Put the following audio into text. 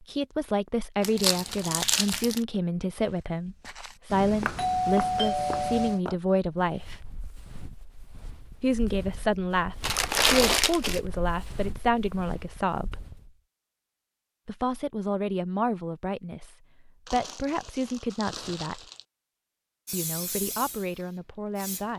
Keith was like this every day after that when Susan came in to sit with him. Silent, listless, seemingly devoid of life. Susan gave a sudden laugh. She would have told you it was a laugh, but it sounded more like a sob. The faucet was already a marvel of brightness, but perhaps Susan could not see that. For the operator on the poor lamb's eye.